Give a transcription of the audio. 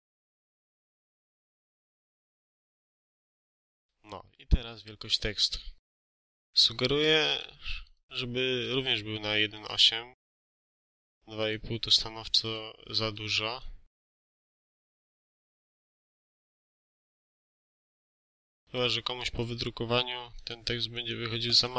No i teraz wielkość tekstu. Sugeruję, żeby również był na 1,8. 2,5 to stanowczo za dużo. Chyba że komuś po wydrukowaniu ten tekst będzie wychodził za mały.